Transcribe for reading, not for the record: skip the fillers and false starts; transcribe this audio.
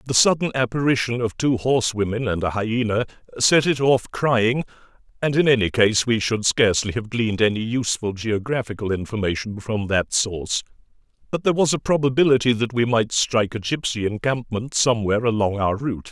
The sudden apparition of 2 horsewomen and a hyena set it off crying, and in any case we should scarcely have gleaned any useful geographical information from that source. But there was a probability that we might strike a gypsy encampment somewhere along our route.